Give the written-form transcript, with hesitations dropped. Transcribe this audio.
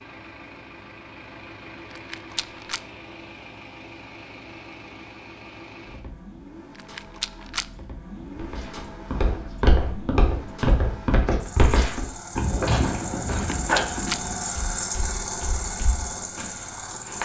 (no speech)